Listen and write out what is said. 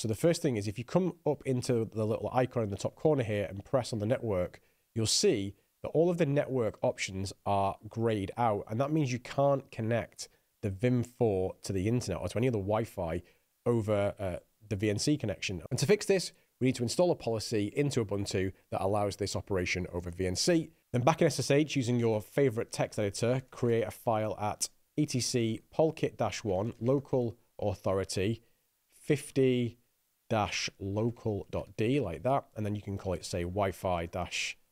So the first thing is if you come up into the little icon in the top corner here and press on the network, you'll see that all of the network options are grayed out. And that means you can't connect the Vim4 to the internet or to any other Wi-Fi over the VNC connection. And to fix this, we need to install a policy into Ubuntu that allows this operation over VNC. Then back in SSH, using your favorite text editor, create a file at etc polkit-1 local authority 50-local.d like that. And then you can call it, say, Wi-Fi